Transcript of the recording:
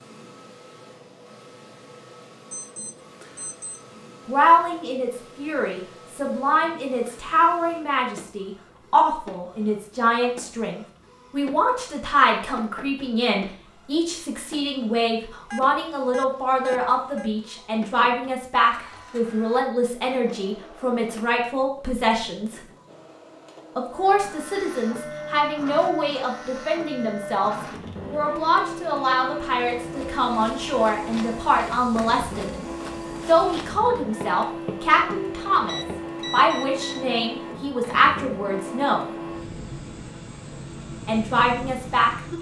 Growling in its fury, sublime in its towering majesty, awful in its giant strength. We watch the tide come creeping in, each succeeding wave running a little farther up the beach and driving us back with relentless energy from its rightful possessions. Of course, the citizens, having no way of defending themselves, were obliged to allow the pirates to come on shore and depart unmolested. So he called himself Captain Thomas, by which name he was afterwards known, and driving us back